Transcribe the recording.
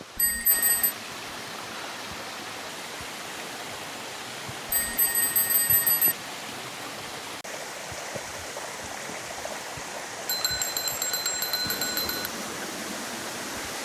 (no speech)